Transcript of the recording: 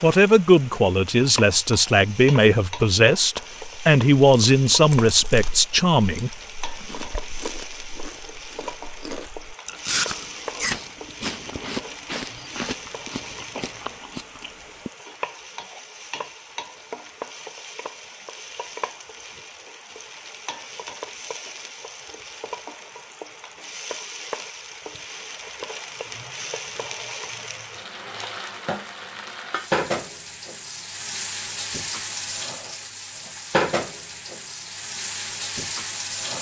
Whatever good qualities Lester Slagby may have possessed, and he was in some respects charming,